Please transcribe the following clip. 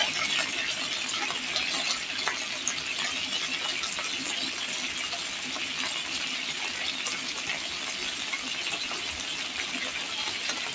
(no speech)